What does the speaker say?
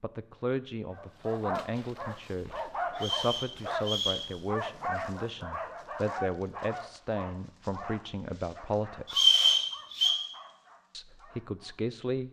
but the clergy of the fallen Anglican Church were suffered to celebrate their worship on condition that they would abstain from preaching about politics. He could scarcely